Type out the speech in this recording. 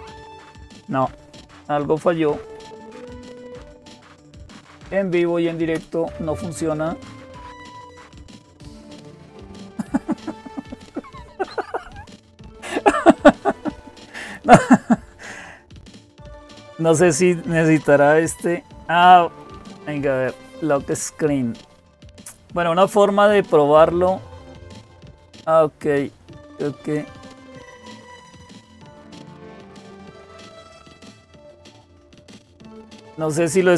No, algo falló. En vivo y en directo no funciona. No sé si necesitará este. Ah, venga, a ver, lock screen. Bueno, una forma de probarlo. Ah, ok. No sé si lo